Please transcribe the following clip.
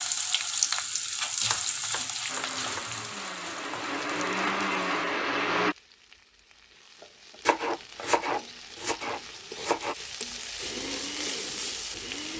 (no speech)